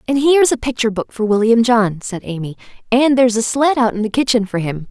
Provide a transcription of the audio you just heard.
"And here's a picture book for William John," said Amy. "And there's a sled out in the kitchen for him."